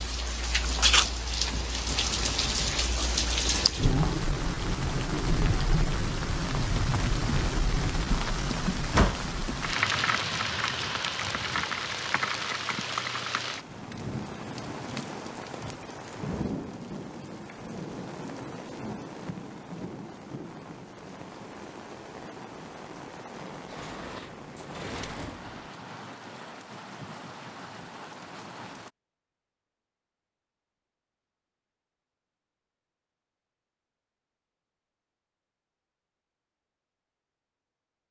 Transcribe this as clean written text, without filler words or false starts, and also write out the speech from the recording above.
(no speech)